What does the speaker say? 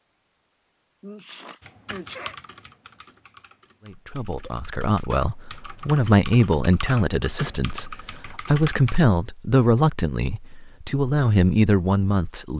Late troubled Oscar Otwell, one of my able and talented assistants, I was compelled, though reluctantly, to allow him either 1 month's